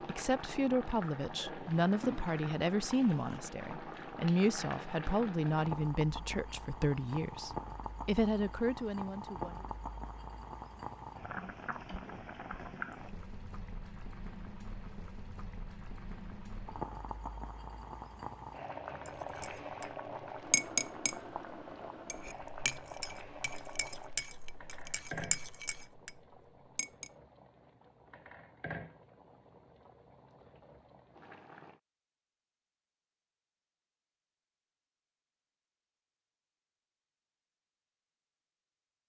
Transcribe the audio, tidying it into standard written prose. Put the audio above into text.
Except Fyodor Pavlovitch, none of the party had ever seen the monastery, and Miüsov had probably not even been to church for 30 years. If it had occurred to anyone to wonder...